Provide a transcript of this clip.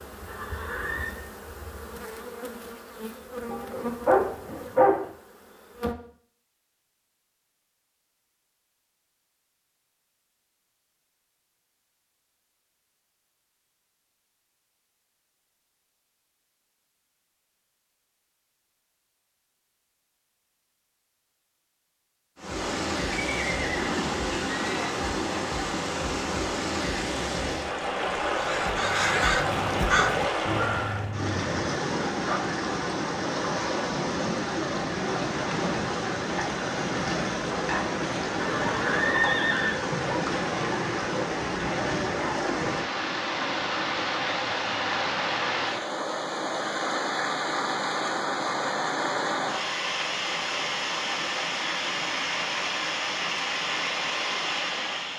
(no speech)